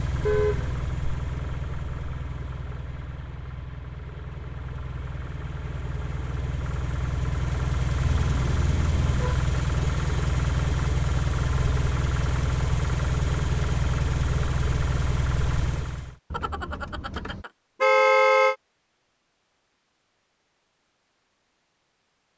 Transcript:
(no speech)